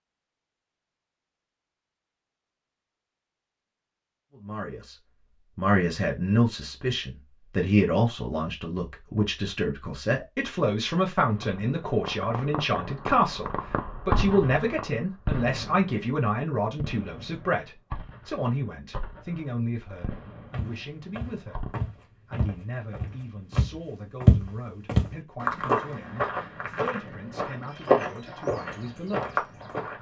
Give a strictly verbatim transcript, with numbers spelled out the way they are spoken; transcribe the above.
Marius. Marius had no suspicion that he had also launched a look which disturbed Cosette. It flows from a fountain in the courtyard of an enchanted castle, but you will never get in unless I give you an iron rod and two loaves of bread. So on he went, thinking only of her, and wishing to be with her. And he never even saw the golden road had quite come to an end. The third prince came out of the wood to ride to his beloved.